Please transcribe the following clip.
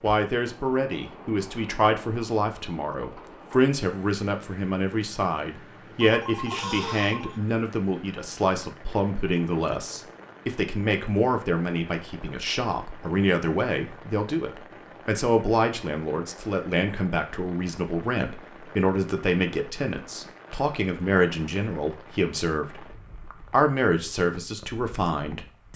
Why, there's Baretti, who is to be tried for his life tomorrow. Friends have risen up for him on every side. Yet, if he should be hanged, none of them will eat a slice of plum pudding the less. If they can make more of their money by keeping a shop, or any other way, they'll do it. And so oblige landlords to let land come back to a reasonable rent, in order that they may get tenants. Talking of marriage in general, he observed, "Our marriage service is too refined.